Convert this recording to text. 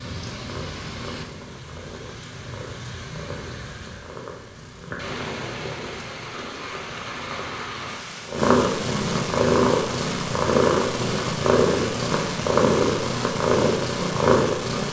(no speech)